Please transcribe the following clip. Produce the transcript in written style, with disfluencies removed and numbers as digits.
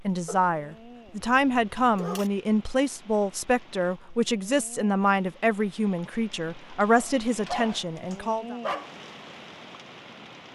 and desire. The time had come when the implacable specter, which exists in the mind of every human creature, arrested his attention and called out.